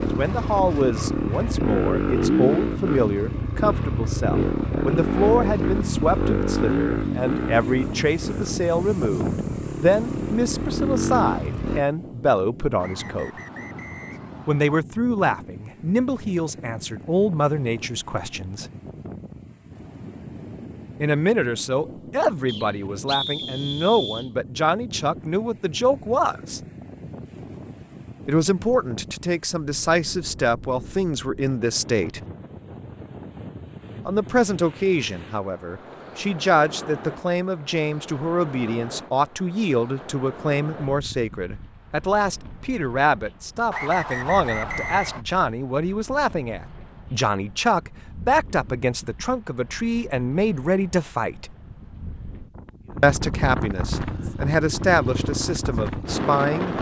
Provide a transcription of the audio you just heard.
When the hall was once more its old, familiar, comfortable self, when the floor had been swept of its litter, and every trace of the sail removed, then Miss Priscilla sighed, and Bellew put on his coat. When they were through laughing, Nimbleheels answered Old Mother Nature's questions. In a minute or so, everybody was laughing, and no one but Johnny Chuck knew what the joke was. It was important to take some decisive step while things were in this state. On the present occasion, however, she judged that the claim of James to her obedience ought to yield to a claim more sacred. At last, Peter Rabbit stopped laughing long enough to ask Johnny what he was laughing at. Johnny Chuck backed up against the trunk of a tree and made ready to fight. Domestic happiness, and had established a system of spying,